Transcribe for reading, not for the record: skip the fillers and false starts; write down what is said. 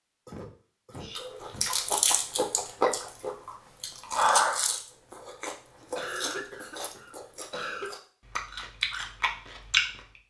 (no speech)